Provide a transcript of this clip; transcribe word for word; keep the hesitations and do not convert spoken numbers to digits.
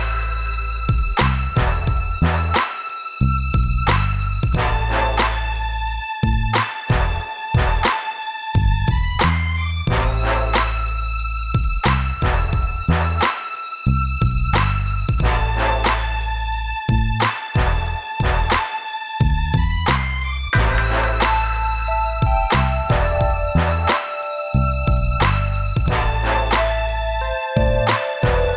(no speech)